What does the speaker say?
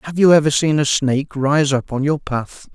Have you ever seen a snake rise up on your path?